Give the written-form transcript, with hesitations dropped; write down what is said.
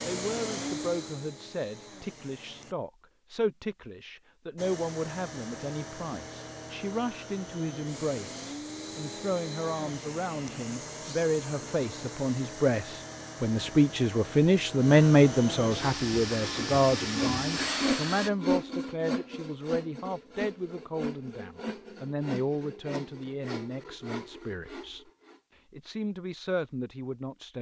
They were, as the broker had said, ticklish stock, so ticklish that no one would have them at any price. She rushed into his embrace, and throwing her arms around him, buried her face upon his breast. When the speeches were finished, the men made themselves happy with their cigars and wine, and Madame Voss declared that she was already half dead with the cold and damp, and then they all returned to the inn in excellent spirits. It seemed to be certain that he would not stay